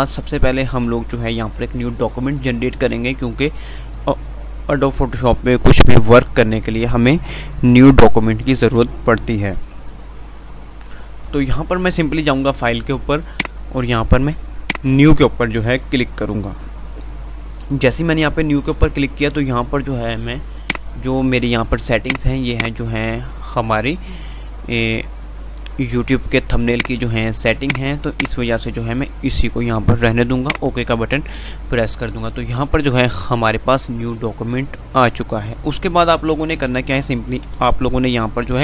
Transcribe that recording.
सबसे पहले हम लोग जो है यहाँ पर एक न्यू डॉक्यूमेंट जनरेट करेंगे, क्योंकि एडोब फोटोशॉप में कुछ भी वर्क करने के लिए हमें न्यू डॉक्यूमेंट की ज़रूरत पड़ती है। तो यहाँ पर मैं सिंपली जाऊँगा फाइल के ऊपर और यहाँ पर मैं न्यू के ऊपर जो है क्लिक करूँगा। जैसे मैंने यहाँ पे न्यू के ऊपर क्लिक किया तो यहाँ पर जो है मैं जो मेरी यहाँ पर सेटिंग्स हैं ये हैं जो हैं हमारी यूट्यूब के थंबनेल की जो है सेटिंग है, तो इस वजह से जो है मैं इसी को यहाँ पर रहने दूंगा, ओके का बटन प्रेस कर दूंगा। तो यहाँ पर जो है हमारे पास न्यू डॉक्यूमेंट आ चुका है। उसके बाद आप लोगों ने करना क्या है, सिंपली आप लोगों ने यहाँ पर जो है